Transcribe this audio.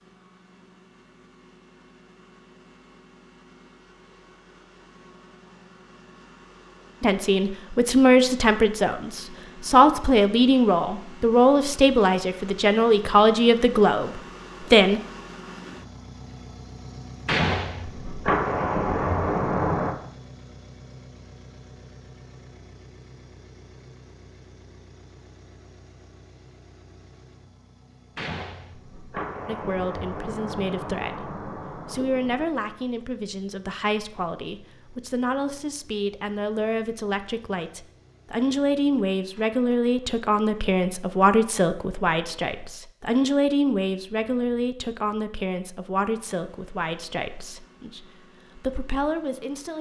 Tensing would submerge the temperate zones. Salts play a leading role, the role of stabilizer for the general ecology of the globe. Then, world in prisons made of thread. So we were never lacking in provisions of the highest quality, which the Nautilus's speed and the allure of its electric light, the undulating waves regularly took on the appearance of watered silk with wide stripes. The undulating waves regularly took on the appearance of watered silk with wide stripes. The propeller was instantly